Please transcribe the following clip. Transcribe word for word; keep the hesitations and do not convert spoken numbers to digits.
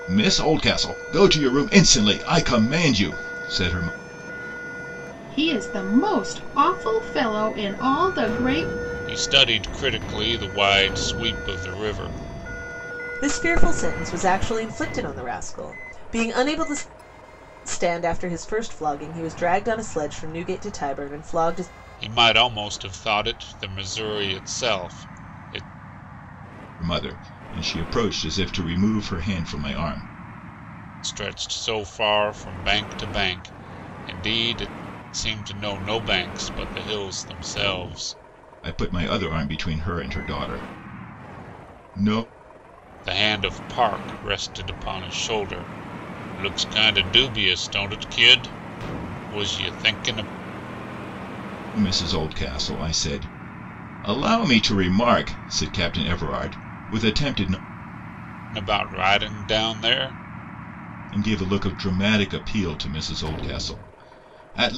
"Miss Oldcastle, go to your room instantly, I command you," said her mother. "He is the most awful fellow in all the great..." He studied critically the wide sweep of the river. This fearful sentence was actually inflicted on the rascal. Being unable to stand after his first flogging, he was dragged on a sledge from Newgate to Tyburn and flogged as... He might almost have thought it the Missouri itself. It... Her mother, and she approached as if to remove her hand from my arm. Stretched so far from bank to bank. Indeed, it seemed to know no banks but the hills themselves. I put my other arm between her and her daughter. No. The hand of Park rested upon his shoulder. "Looks kinda dubious, don't it, kid? Was you thinking of..." "Missus Oldcastle," I said. "Allow me to remark," said Captain Everard, with attempted... "About riding down there?" and gave a look of dramatic appeal to Missus Oldcastle. "At